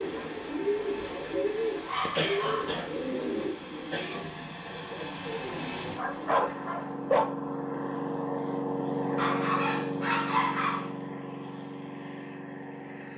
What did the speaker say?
(no speech)